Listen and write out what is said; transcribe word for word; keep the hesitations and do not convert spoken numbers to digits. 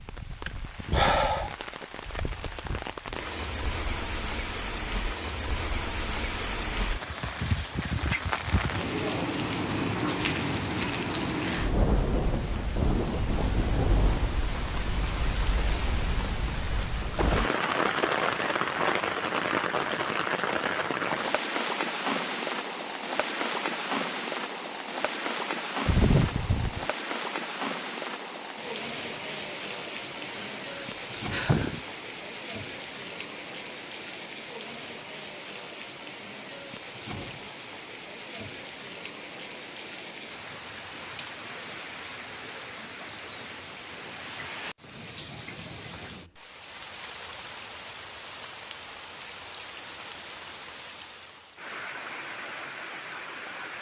(no speech)